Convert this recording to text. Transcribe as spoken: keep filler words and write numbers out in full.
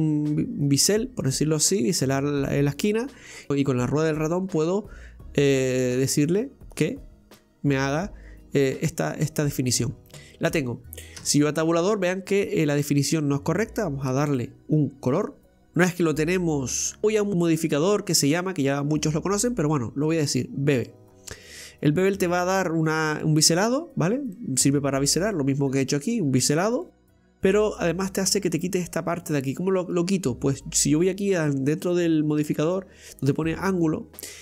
un bisel, por decirlo así, biselar la, la esquina, y con la rueda del ratón puedo eh, decirle que me haga eh, esta, esta definición. La tengo. Si yo a tabulador, vean que eh, la definición no es correcta, vamos a darle un color. Una vez que lo tenemos, voy a un modificador que se llama, que ya muchos lo conocen, pero bueno, lo voy a decir, Bevel. El Bevel te va a dar una, un biselado, ¿vale? Sirve para biselar, lo mismo que he hecho aquí, un biselado. Pero además te hace que te quites esta parte de aquí. ¿Cómo lo, lo quito? Pues si yo voy aquí dentro del modificador donde pone ángulo,